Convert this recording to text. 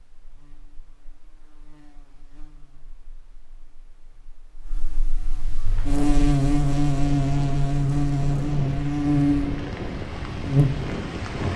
(no speech)